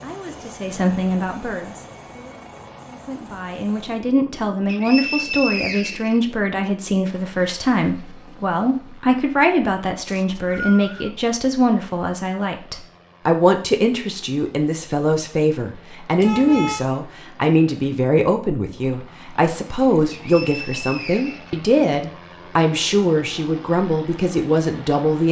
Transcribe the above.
I was to say something about birds. Went by in which I didn't tell them a wonderful story of a strange bird I had seen for the first time. Well, I could write about that strange bird and make it just as wonderful as I liked. I want to interest you in this fellow's favor, and in doing so, I mean to be very open with you. I suppose you'll give her something? She did. I'm sure she would grumble because it wasn't double the